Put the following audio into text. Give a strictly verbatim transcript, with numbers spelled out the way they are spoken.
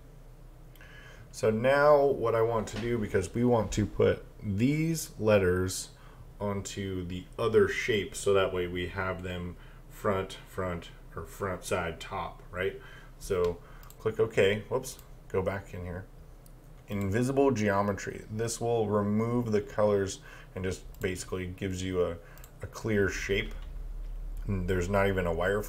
So now what I want to do, because we want to put these letters onto the other shape, so that way we have them front, front, or front, side, top, right? So click OK. Whoops, go back in here. Invisible geometry. This will remove the colors and just basically gives you a, a clear shape. And there's not even a wireframe